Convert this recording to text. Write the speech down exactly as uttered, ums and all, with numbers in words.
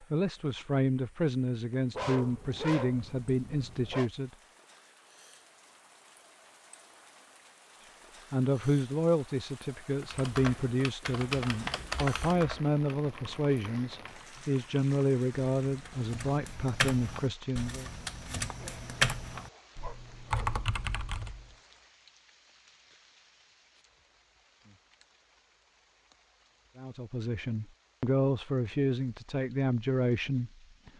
The list was framed of prisoners against whom proceedings had been instituted, and of whose loyalty certificates had been produced to the government. By pious men of other persuasions, he is generally regarded as a bright pattern of Christianity. Without opposition. Goals for refusing to take the abjuration